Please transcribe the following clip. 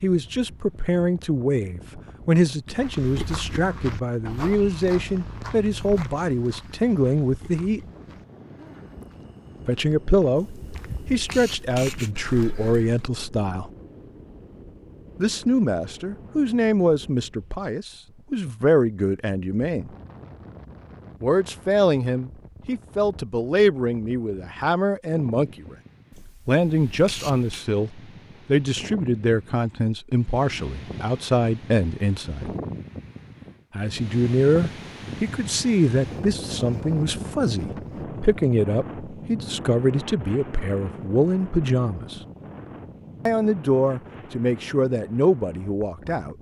He was just preparing to wave when his attention was distracted by the realization that his whole body was tingling with the heat. Fetching a pillow, he stretched out in true Oriental style. This new master, whose name was Mr. Pious, was very good and humane. Words failing him, he fell to belaboring me with a hammer and monkey wrench. Landing just on the sill, they distributed their contents impartially, outside and inside. As he drew nearer, he could see that this something was fuzzy. Picking it up, he discovered it to be a pair of woolen pajamas. Eye on the door to make sure that nobody who walked out